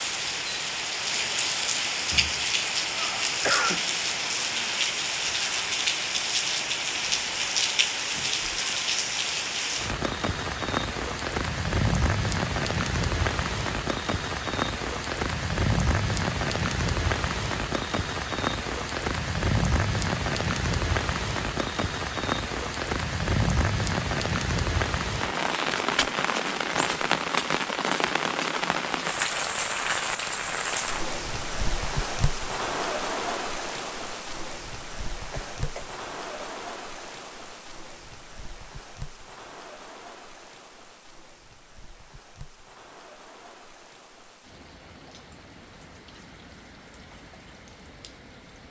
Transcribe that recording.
(no speech)